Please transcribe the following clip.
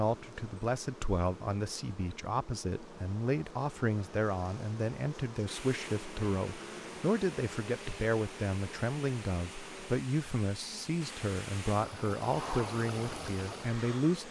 altar to the Blessed 12 on the sea beach opposite, and laid offerings thereon, and then entered their swift to row. Nor did they forget to bear with them a trembling dove, but Euphemus seized her and brought her all quivering with fear, and they loosed